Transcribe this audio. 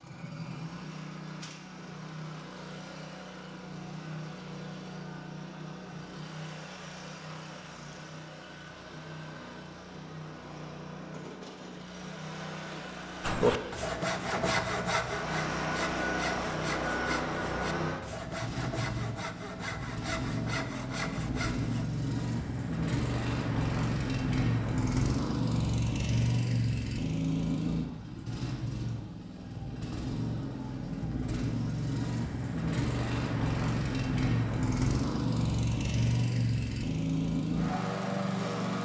(no speech)